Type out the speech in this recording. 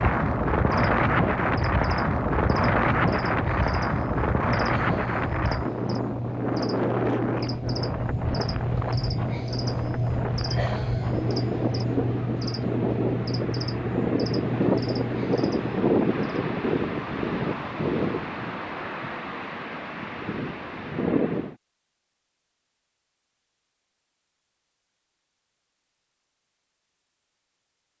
(no speech)